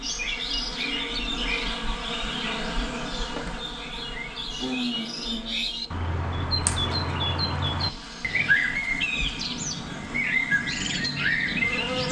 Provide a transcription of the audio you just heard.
(no speech)